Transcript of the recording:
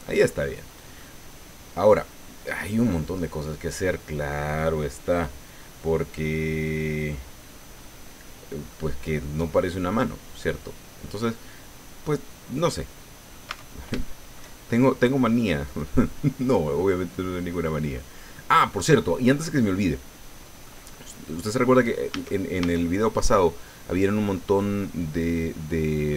Ahí está bien. Ahora, hay un montón de cosas que hacer, claro está, porque pues que no parece una mano, ¿cierto? Entonces, pues no sé. Tengo manía. No, obviamente no tengo ninguna manía. Ah, por cierto, y antes de que se me olvide, usted se recuerda que en el video pasado había un montón de